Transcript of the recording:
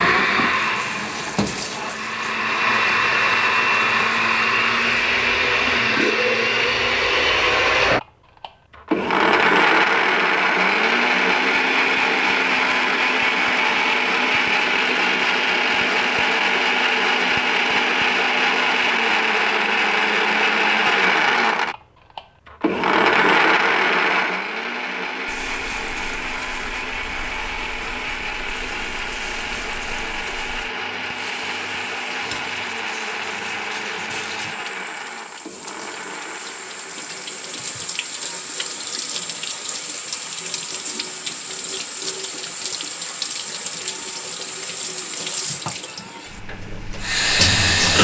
(no speech)